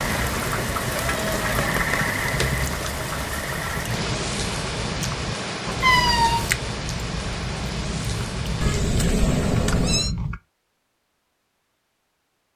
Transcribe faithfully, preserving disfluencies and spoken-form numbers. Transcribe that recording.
(no speech)